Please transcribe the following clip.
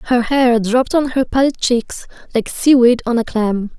Her hair dropped on her pallid cheeks like seaweed on a clam.